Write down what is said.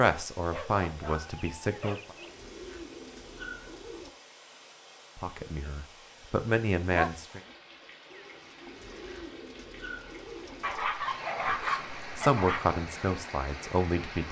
distress or a find was to be signalled by a pocket mirror, but many a man some were caught in snowslides only to be